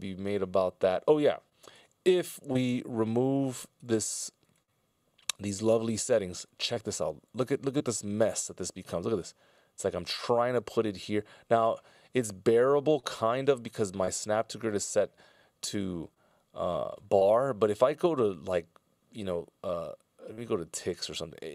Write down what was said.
be made about that. Oh yeah, if we remove these lovely settings, check this out. Look at this mess that this becomes. Look at this. It's like I'm trying to put it here. Now it's bearable kind of because my snap to grid is set to bar, but if I go to like, you know, let me go to ticks or something.